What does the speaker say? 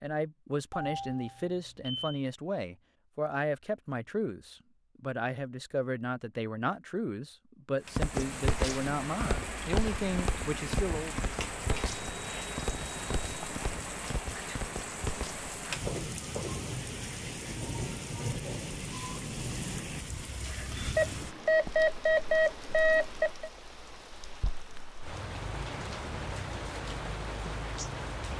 and I was punished in the fittest and funniest way, for I have kept my truths. But I have discovered not that they were not truths, but simply that they were not mine. The only thing which is still old...